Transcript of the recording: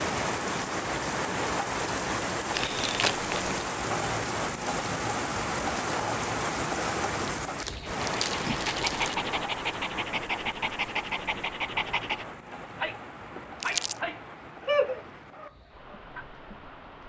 (no speech)